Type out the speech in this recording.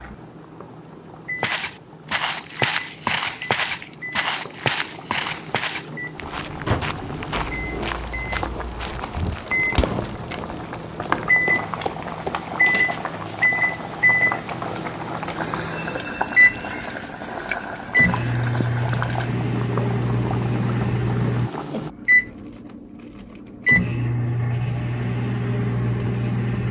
(no speech)